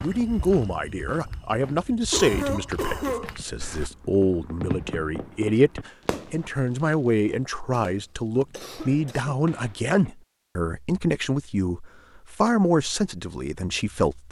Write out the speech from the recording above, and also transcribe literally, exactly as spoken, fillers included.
"Where do you go, my dear? I have nothing to say to Mister Pedgift," says this old military idiot, and turns my way and tries to look me down again, in connection with you, far more sensitively than she felt